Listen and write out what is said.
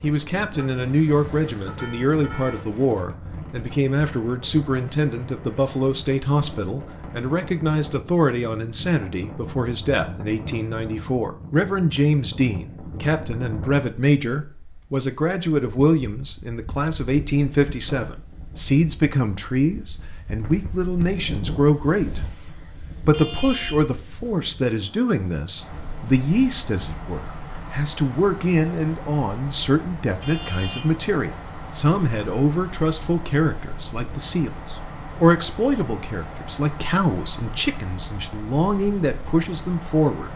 He was captain in a New York regiment in the early part of the war and became afterward superintendent of the Buffalo State Hospital and a recognized authority on insanity before his death in 1894. Reverend James Dean, captain and brevet major, was a graduate of Williams in the class of 1857. Seeds become trees, and weak little nations grow great. But the push or the force that is doing this, the yeast as it were, has to work in and on certain definite kinds of material. Some had over-trustful characters like the seals, or exploitable characters like cows and chickens and longing that pushes them forward.